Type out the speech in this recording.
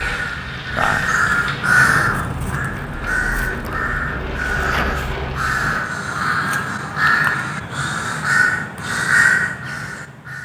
(no speech)